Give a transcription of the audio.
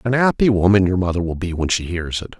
An happy woman your mother will be when she hears it.